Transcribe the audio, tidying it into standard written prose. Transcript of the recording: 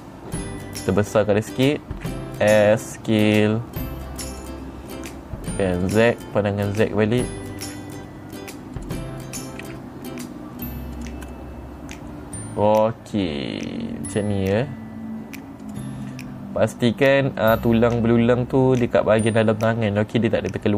Kita besarkan dia sikit. S, scale. Dan Z, pandangan Z balik. Okey, macam ni ya. Pastikan tulang belulang tu dekat bahagian dalam tangan. Okey, dia tak ada terkeluar.